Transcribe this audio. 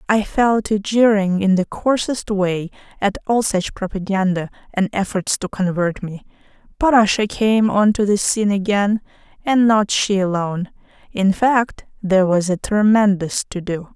I felt jeering in the coarsest way at all such propaganda and efforts to convert me. Parasha came onto the scene again, and not she alone. In fact, there was a tremendous to-do.